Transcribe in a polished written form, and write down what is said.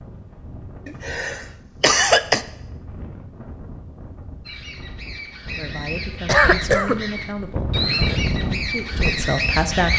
whereby it becomes concerned and accountable and can keep to itself past actions.